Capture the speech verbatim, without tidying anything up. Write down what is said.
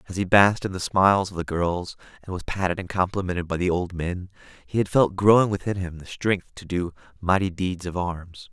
As he basked in the smiles of the girls and was patted and complimented by the old men, he had felt growing within him the strength to do mighty deeds of arms.